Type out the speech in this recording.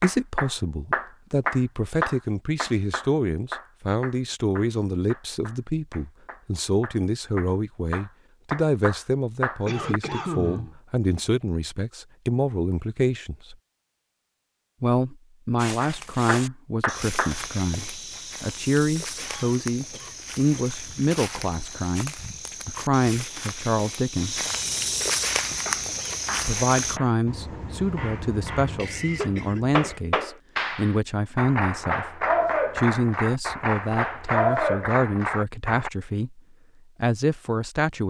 Is it possible that the prophetic and priestly historians found these stories on the lips of the people and sought in this heroic way to divest them of their polytheistic form and, in certain respects, immoral implications? Well, my last crime was a Christmas crime. A cheery, cozy, English middle-class crime. A crime of Charles Dickens. Provide crimes suitable to the special season or landscapes in which I found myself, choosing this or that terrace or garden for a catastrophe, as if for a statuette